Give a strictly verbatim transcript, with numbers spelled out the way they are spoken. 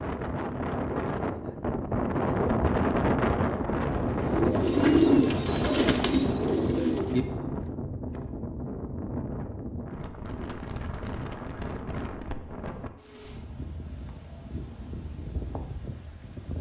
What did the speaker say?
(no speech)